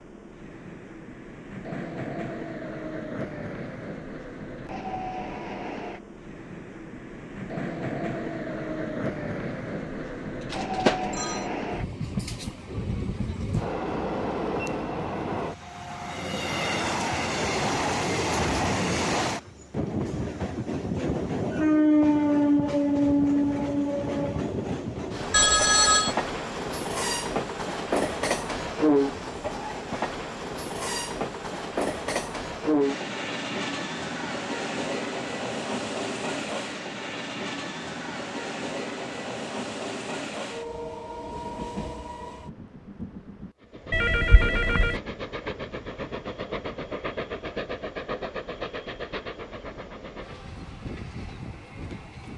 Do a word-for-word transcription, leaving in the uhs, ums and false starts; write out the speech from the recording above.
(no speech)